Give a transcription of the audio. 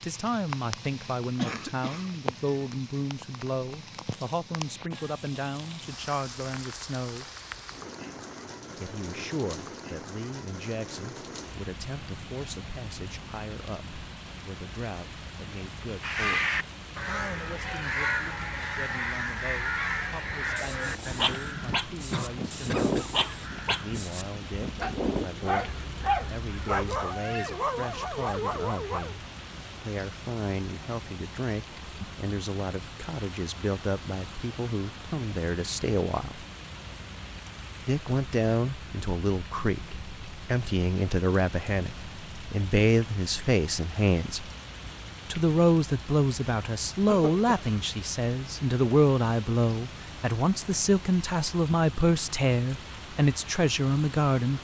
'Tis time, I think, by Wenlock town The golden broom should blow, The hawthorn sprinkled up and down Should charge the land with snow. Yet he was sure that Lee and Jackson would attempt to force a passage higher up, where the drought had made good fords. High in the western driftwood, bred me long ago, Poplar spanning tender, by pools I used to know. Meanwhile, Dick, my boy, every day's delay is a fresh part of our game. They are fine and healthy to drink, and there's a lot of cottages built up by people who come there to stay a while. Dick went down into a little creek, emptying into the Rappahannock, and bathed his face and hands. To the rose that blows about us, lo, laughing she says, into the world I blow. At once the silken tassel of my purse tear, and its treasure on the garden